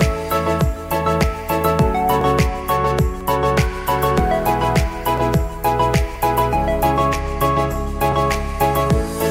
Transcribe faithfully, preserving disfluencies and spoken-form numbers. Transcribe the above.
(no speech)